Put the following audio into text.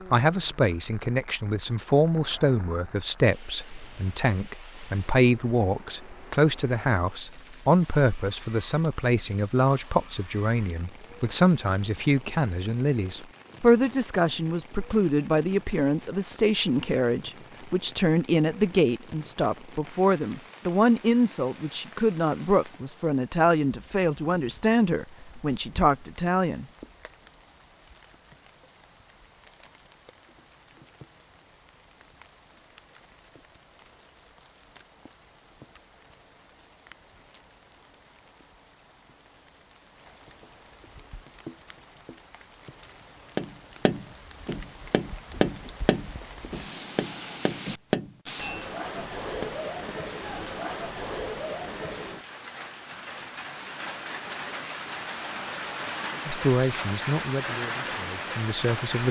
I have a space in connection with some formal stonework of steps and tank and paved walks close to the house on purpose for the summer placing of large pots of geranium, with sometimes a few cannas and lilies. Further discussion was precluded by the appearance of a station carriage, which turned in at the gate and stopped before them. The one insult which she could not brook was for an Italian to fail to understand her when she talked Italian. Exploration is not readily evaporated from the surface of the